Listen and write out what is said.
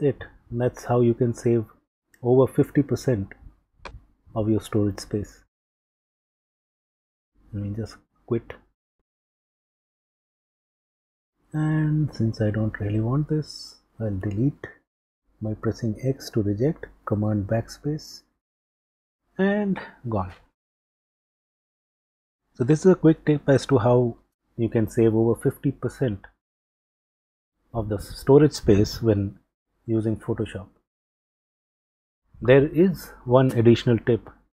it. And that's how you can save over 50% of your storage space. Let me just quit. And since I don't really want this, I'll delete by pressing X to reject, Command backspace, and gone. So this is a quick tip as to how you can save over 50% of the storage space when using Photoshop. There is one additional tip